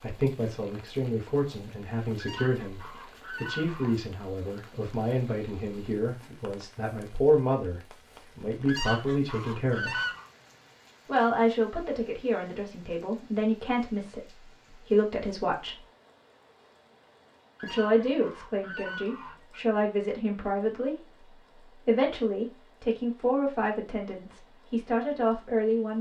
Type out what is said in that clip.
I think myself extremely fortunate in having secured him. The chief reason, however, of my inviting him here was that my poor mother might be properly taken care of. Well, I shall put the ticket here on the dressing table, and then you can't miss it. He looked at his watch. What shall I do? Exclaimed Genji. Shall I visit him privately? Eventually, taking 4 or 5 attendants, he started off early one